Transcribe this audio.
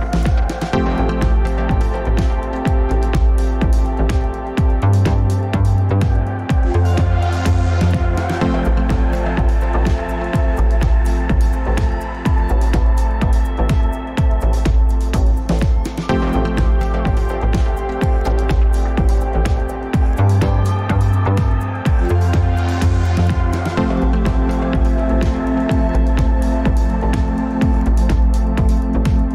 (no speech)